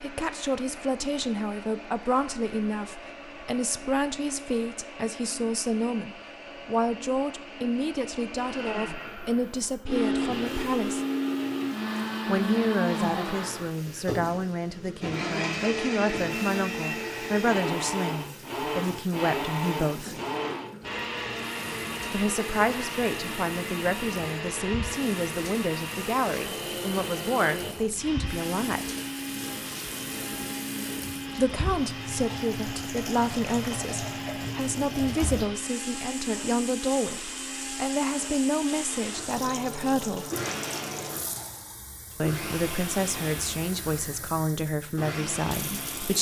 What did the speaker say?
He cut short his flirtation, however, abruptly enough, and sprang to his feet as he saw Sir Norman, while George immediately darted off and disappeared from the palace. When he arose out of his swoon, Sir Gawain ran to the king, crying, "O King Arthur, my uncle, my brothers are slain." Then the king wept and he both. But his surprise was great to find that they represented the same scenes as the windows of the gallery, and what was more, they seemed to be alive. "The Count," said Hubert, with laughing emphasis, "has not been visible since he entered yonder doorway, and there has been no message that I have heard of." Where the princess heard strange voices calling to her from every side, but